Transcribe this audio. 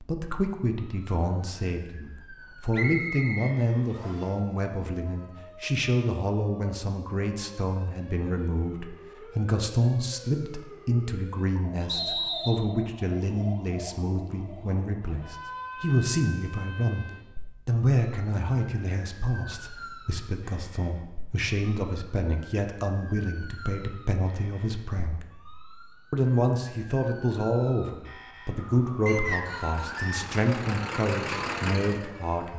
But the quick-witted Yvonne saved him, for lifting one end of the long web of linen, she showed the hollow when some great stone had been removed, and Gaston slipped into the green nest, over which the linen lay smoothly when replaced. "He will see me if I run, then where can I hide till he has passed?" whispered Gaston, ashamed of his panic, yet unwilling to pay the penalty of his prank. More than once he thought it was all over, but the good rope held fast, and strength and courage nerved, heart,